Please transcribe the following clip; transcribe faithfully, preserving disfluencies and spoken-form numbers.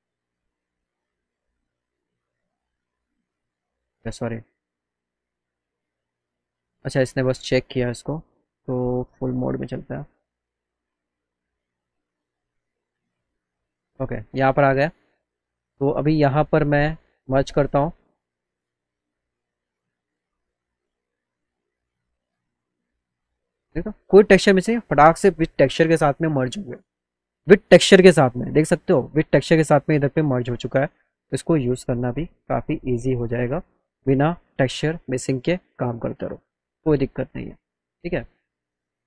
Sorry, अच्छा इसने बस चेक किया इसको, तो फुल मोड में चलता है। ओके यहाँ पर आ गया। तो अभी यहाँ पर मैं मर्ज करता हूँ। देखो कोई टेक्सचर में से फटाक से विद टेक्सचर के साथ में मर्ज हो गया, विद टेक्सचर के साथ में देख सकते हो, विद टेक्सचर के साथ में इधर पे मर्ज हो चुका है। तो इसको यूज़ करना भी काफ़ी इजी हो जाएगा, बिना टेक्सचर मिसिंग के काम करते रहो, कोई दिक्कत नहीं है। ठीक है,